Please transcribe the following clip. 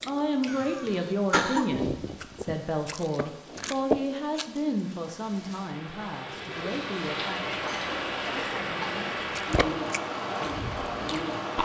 I am greatly of your opinion, said Belcour, for he has been for some time past greatly attached